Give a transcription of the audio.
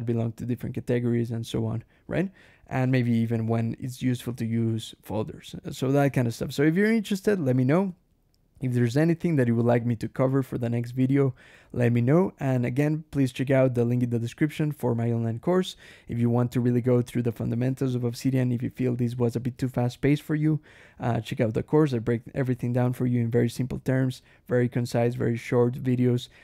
belong to different categories and so on, right? And maybe even when it's useful to use folders. So that kind of stuff. So if you're interested, let me know. If there's anything that you would like me to cover for the next video, let me know. And again, please check out the link in the description for my online course. If you want to really go through the fundamentals of Obsidian, if you feel this was a bit too fast-paced for you, check out the course. I break everything down for you in very simple terms, very concise, very short videos